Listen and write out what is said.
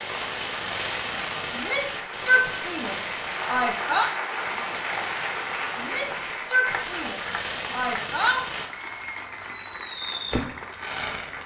Mr. Penis, I come. Mr. Penis, I come.